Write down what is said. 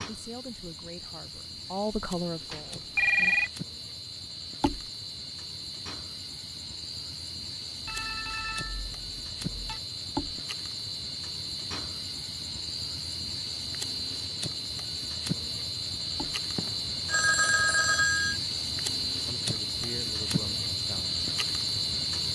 We sailed into a great harbor, all the color of gold.